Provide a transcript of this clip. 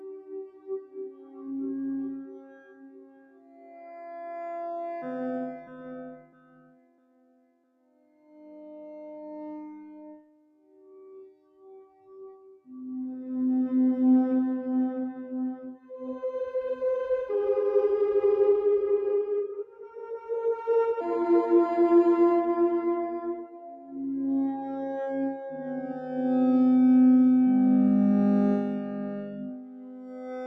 (no speech)